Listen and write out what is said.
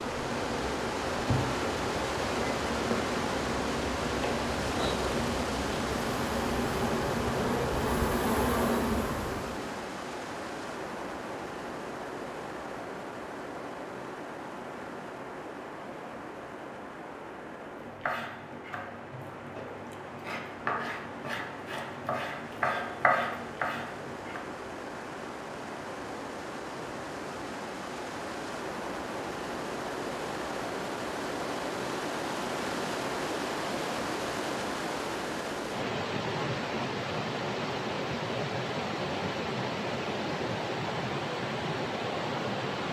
(no speech)